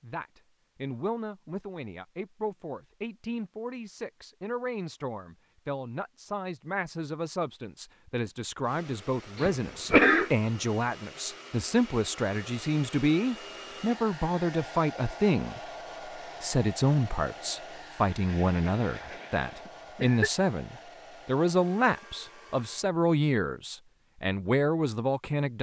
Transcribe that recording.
That, in Wilna, Lithuania, April 4th, 1846, in a rainstorm, fell nut-sized masses of a substance that is described as both resinous and gelatinous. The simplest strategy seems to be, never bother to fight a thing. Set its own parts, fighting one another. That, in the 7, there was a lapse of several years. And where was the volcanic